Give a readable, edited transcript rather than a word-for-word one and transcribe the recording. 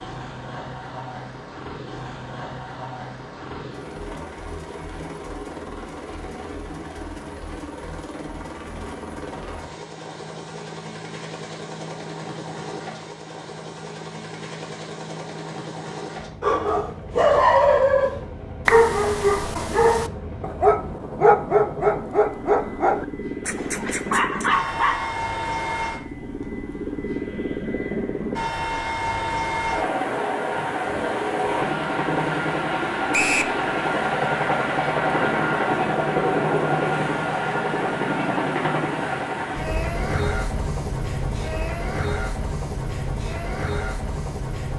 (no speech)